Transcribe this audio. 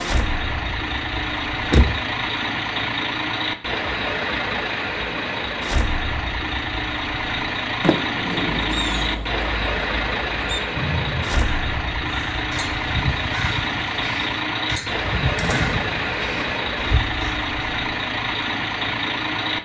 (no speech)